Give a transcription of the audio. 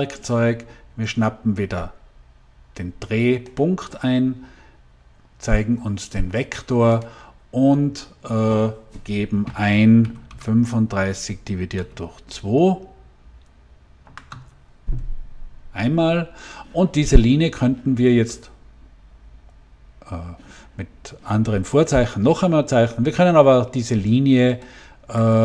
Werkzeug. Wir schnappen wieder den Drehpunkt ein, zeigen uns den Vektor und geben ein 35 dividiert durch 2 einmal, und diese Linie könnten wir jetzt mit anderen Vorzeichen noch einmal zeichnen. Wir können aber diese Linie